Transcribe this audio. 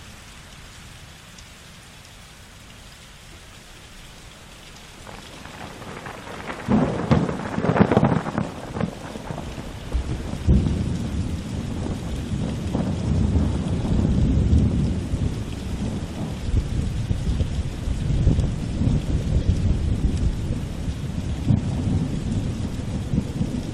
(no speech)